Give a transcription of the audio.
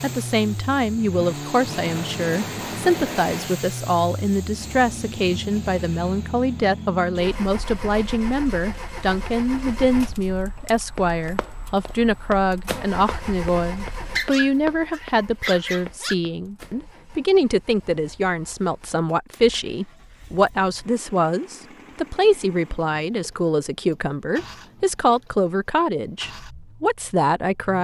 At the same time, you will, of course, I am sure, sympathize with us all in the distress occasioned by the melancholy death of our late most obliging member, Duncan Dinsmuir, Esquire, of Dunacrag and Auchnagoil, who you never have had the pleasure of seeing. Beginning to think that his yarn smelt somewhat fishy. What house this was? The place, he replied, as cool as a cucumber, is called Clover Cottage. What's that? I cried.